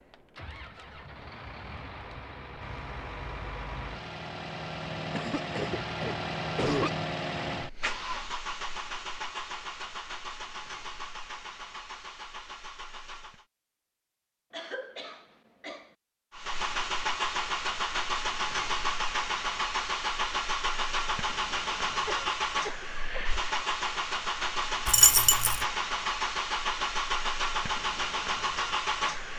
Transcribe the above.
(no speech)